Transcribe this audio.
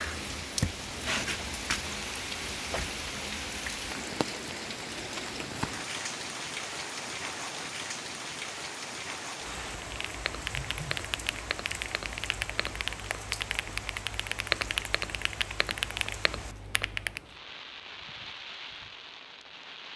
(no speech)